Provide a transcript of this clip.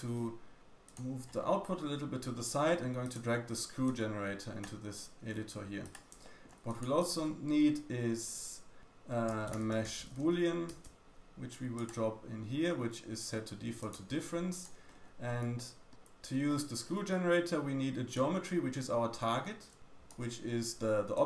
to move the output a little bit to the side and going to drag the screw generator into this editor here. What we'll also need is a mesh boolean, which we will drop in here, which is set to default to difference. And to use the screw generator, we need a geometry, which is our target, which is the